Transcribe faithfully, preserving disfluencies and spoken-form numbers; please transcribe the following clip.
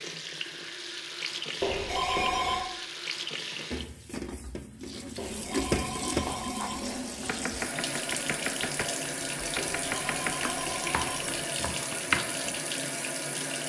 (no speech)